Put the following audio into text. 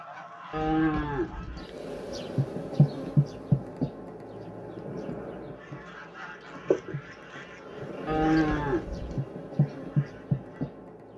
(no speech)